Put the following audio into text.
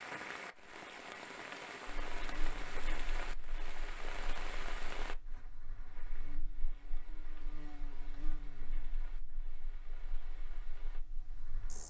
(no speech)